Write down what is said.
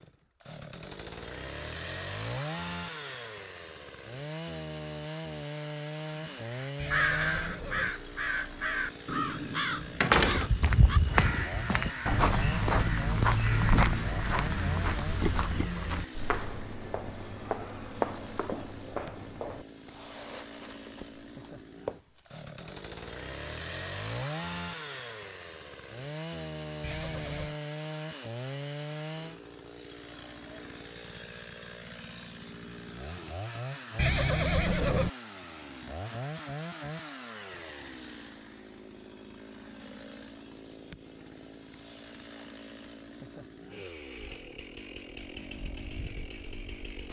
(no speech)